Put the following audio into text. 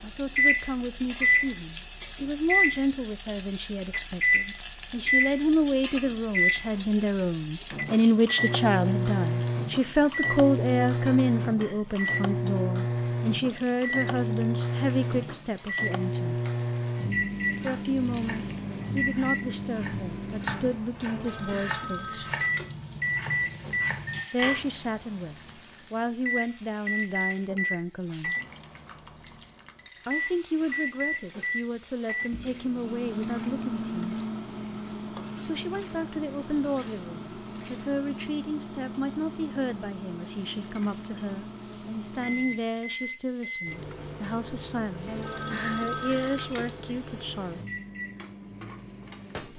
I thought you would come with me this evening." He was more gentle with her than she had expected, and she led him away to the room which had been their own, and in which the child had died. She felt the cold air come in from the open front door, and she heard her husband's heavy, quick step as he entered. For a few moments, he did not disturb her, but stood looking at his boy's face. There she sat and wept, while he went down and dined and drank alone. "I think you would regret it if you were to let them take him away without looking at him." So she went back to the open door of the room, that her retreating step might not be heard by him as he should come up to her, and standing there she still listened. The house was silent, and her ears were acute with sorrow.